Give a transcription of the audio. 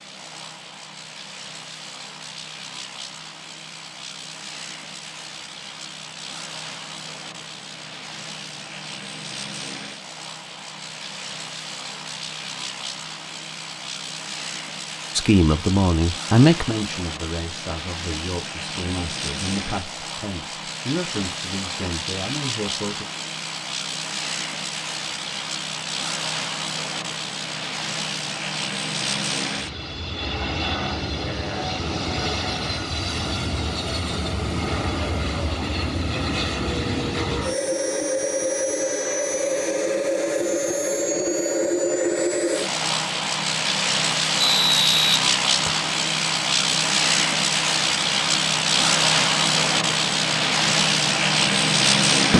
Scheme of the morning. I make mention of the race start of the Yorkshire Schoolmasters in the past tense, in reference to these games they are known here for.